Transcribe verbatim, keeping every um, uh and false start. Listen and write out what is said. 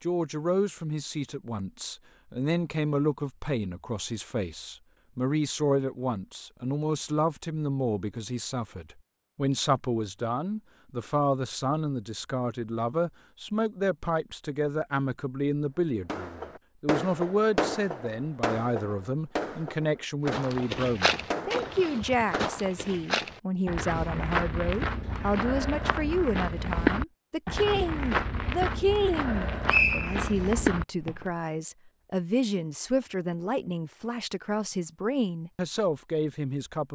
George arose from his seat at once, and then came a look of pain across his face. Marie saw it at once, and almost loved him the more because he suffered. When supper was done, the father, son, and the discarded lover smoked their pipes together amicably in the billiard room. There was not a word said then by either of them in connection with Marie Bromar. "Thank you, Jack," says he, when he was out on the hard road. "I'll do as much for you another time." "The king! The king!" But as he listened to the cries, a vision swifter than lightning flashed across his brain. Herself gave him his cup